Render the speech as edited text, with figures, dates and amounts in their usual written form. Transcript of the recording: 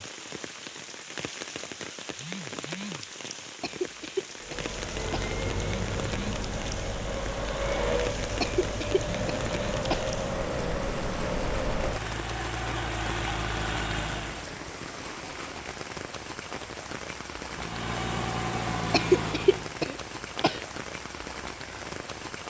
(no speech)